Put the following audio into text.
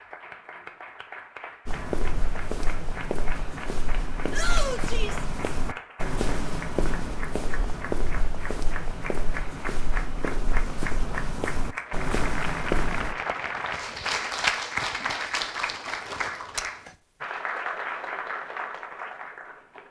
(no speech)